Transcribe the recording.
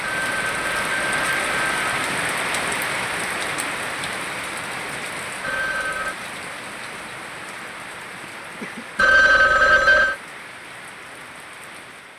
(no speech)